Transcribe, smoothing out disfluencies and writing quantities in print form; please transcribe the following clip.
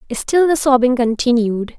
Still the sobbing continued.